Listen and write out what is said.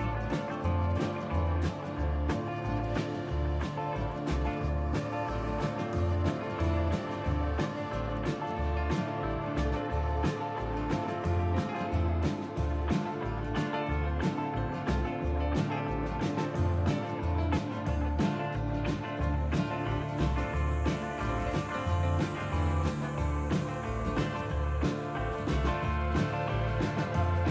(no speech)